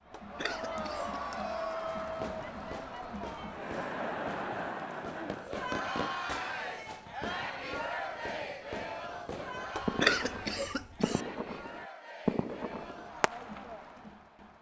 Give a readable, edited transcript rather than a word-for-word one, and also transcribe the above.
(no speech)